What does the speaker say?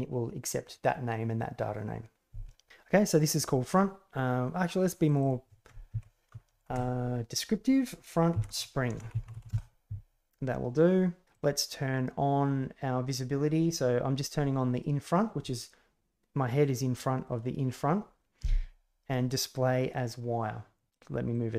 it will accept that name and that data name. Okay, so this is called front. Actually, let's be more descriptive. Front Spring. That will do. Let's turn on our visibility. So I'm just turning on the in front, which is my head is in front of the in front, and display as wire. Let me move it